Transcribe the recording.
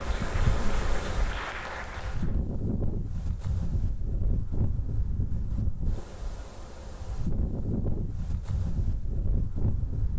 (no speech)